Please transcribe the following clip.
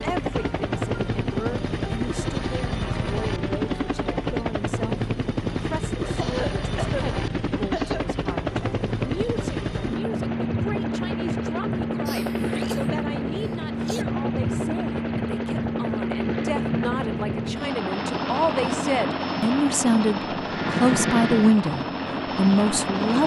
everything, said the Emperor, and he stood there in his royal robes which he had put on himself, and pressed the sword which was heavy and gold to his heart. Music, the great Chinese drum, he cried, so that I need not hear all they say. And they kept on, and Death nodded like a Chinaman to all they said. Then there sounded, close by the window, the most lovely